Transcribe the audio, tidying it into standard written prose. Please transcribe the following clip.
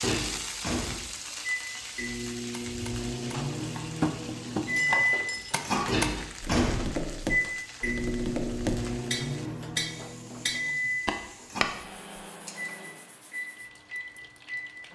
(no speech)